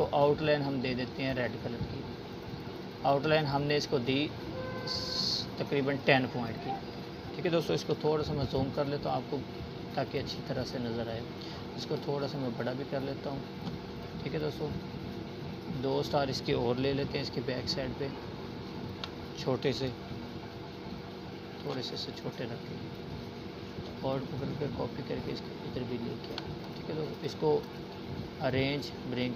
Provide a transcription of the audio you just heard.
तो आउटलाइन हम दे देते हैं रेड कलर की। आउटलाइन हमने इसको दी तकरीबन 10 पॉइंट की। ठीक है दोस्तों, इसको थोड़ा सा मैं जूम कर लेता हूँ आपको ताकि अच्छी तरह से नज़र आए। इसको थोड़ा सा मैं बड़ा भी कर लेता हूँ। ठीक है दोस्तों, 2 स्टार इसके और ले लेते हैं इसके बैक साइड पे, छोटे से थोड़े से छोटे रख के और पकड़ कर कॉपी करके इसके इधर भी लेके। ठीक है दोस्तों, इसको अरेंज ब्रिंग